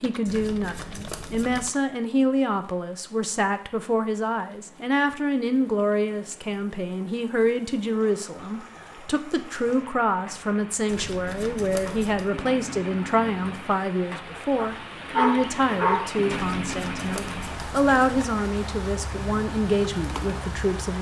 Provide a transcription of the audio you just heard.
He could do nothing. Emesa and Heliopolis were sacked before his eyes, and after an inglorious campaign he hurried to Jerusalem, took the true cross from its sanctuary, where he had replaced it in triumph 5 years before, and retired to Constantinople. Allowed his army to risk one engagement with the troops of